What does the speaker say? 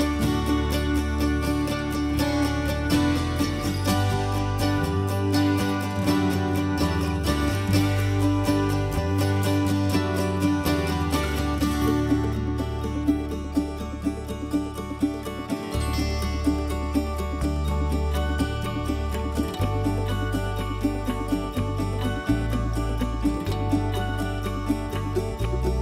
(no speech)